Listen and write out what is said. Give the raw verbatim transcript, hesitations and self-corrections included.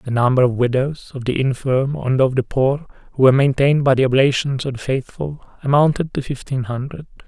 The number of widows, of the infirm, and of the poor, who were maintained by the oblations of the faithful, amounted to fifteen hundred.